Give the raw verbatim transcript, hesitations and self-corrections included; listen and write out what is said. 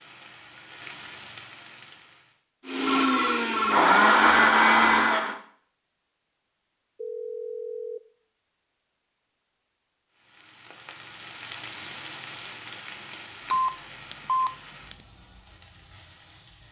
(no speech)